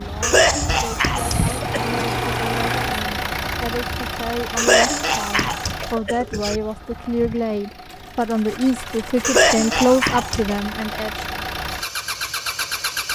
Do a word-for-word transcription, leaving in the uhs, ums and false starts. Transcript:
For that way was the clear glade, but on the east the thicket came close up to them and edged